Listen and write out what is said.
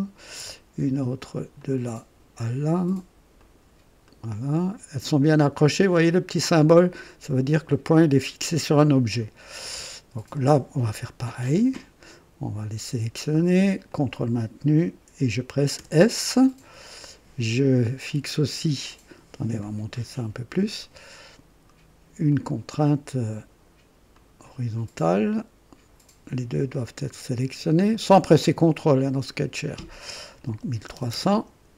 une autre de là à là. Voilà, elles sont bien accrochées. Vous voyez le petit symbole, ça veut dire que le point il est fixé sur un objet. Donc là, on va faire pareil. On va les sélectionner, CTRL maintenu, et je presse S. Je fixe aussi, attendez, on va monter ça un peu plus, une contrainte horizontale. Les deux doivent être sélectionnés, sans presser CTRL dans Sketcher. Donc 1300.